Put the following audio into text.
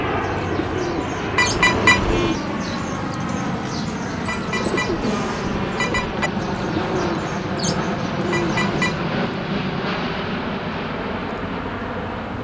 (no speech)